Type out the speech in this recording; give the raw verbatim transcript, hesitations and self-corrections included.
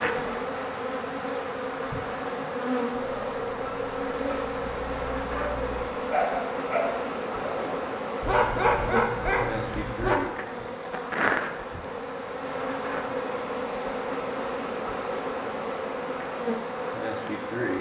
S D three.